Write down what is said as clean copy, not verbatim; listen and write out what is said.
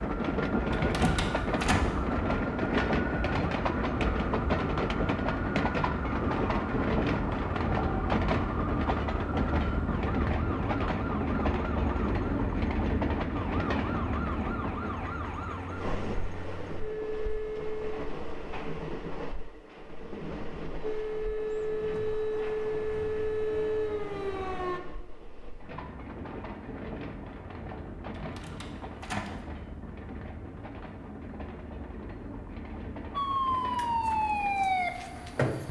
(no speech)